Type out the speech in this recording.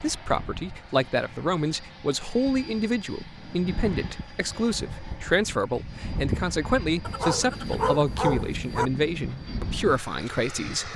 This property, like that of the Romans, was wholly individual, independent, exclusive, transferable, and consequently susceptible of accumulation and invasion. A purifying crisis